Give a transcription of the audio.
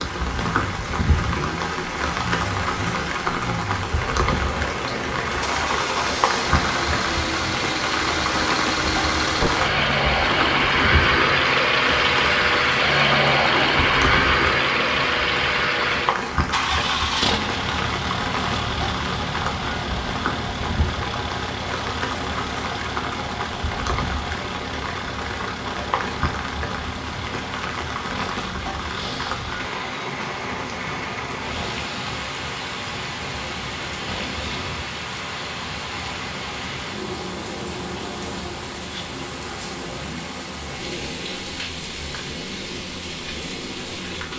(no speech)